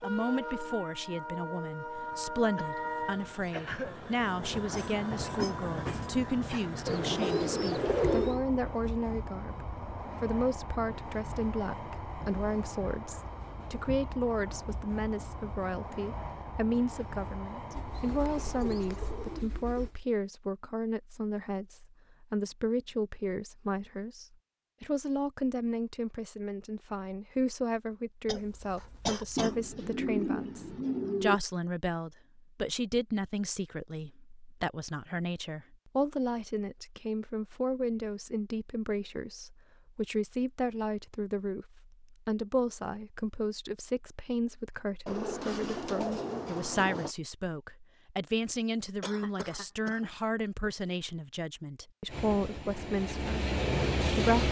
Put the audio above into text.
A moment before she had been a woman, splendid, unafraid. Now she was again the schoolgirl, too confused and ashamed to speak. They were in their ordinary garb, for the most part dressed in black and wearing swords. To create lords was the menace of royalty, a means of government. In royal ceremonies, the temporal peers wore coronets on their heads, and the spiritual peers mitres. It was a law condemning to imprisonment and fine whosoever withdrew himself from the service of the train bands. Jocelyn rebelled, but she did nothing secretly. That was not her nature. All the light in it came from 4 windows in deep embrasures, which received their light through the roof, and a bullseye composed of 6 panes with curtains over the throne. It was Cyrus who spoke, advancing into the room like a stern, hard impersonation of judgment. The Hall of Westminster. The rough